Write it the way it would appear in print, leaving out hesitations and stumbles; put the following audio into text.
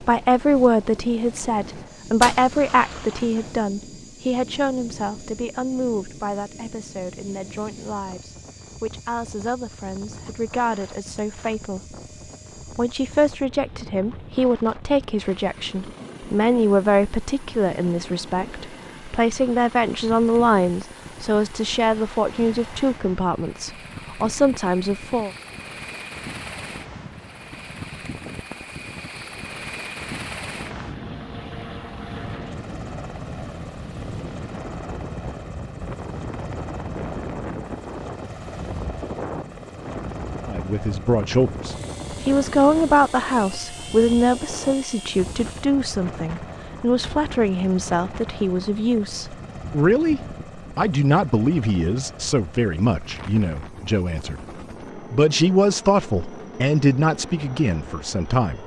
By every word that he had said, and by every act that he had done, he had shown himself to be unmoved by that episode in their joint lives, which Alice's other friends had regarded as so fatal. When she first rejected him, he would not take his rejection. Many were very particular in this respect, placing their ventures on the lines so as to share the fortunes of 2 compartments, or sometimes of 4. With his broad shoulders. He was going about the house with a nervous solicitude to do something, and was flattering himself that he was of use. Really? I do not believe he is, so very much, you know, Jo answered. But she was thoughtful, and did not speak again for some time.